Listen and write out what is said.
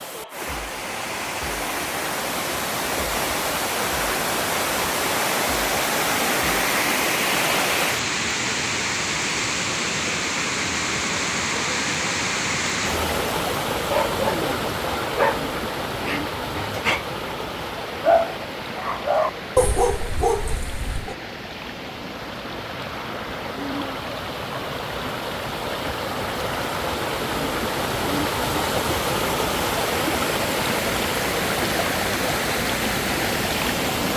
(no speech)